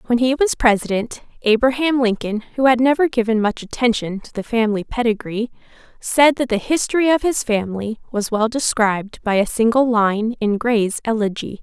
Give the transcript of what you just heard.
When he was president, Abraham Lincoln, who had never given much attention to the family pedigree, said that the history of his family was well described by a single line in Gray's Elegy.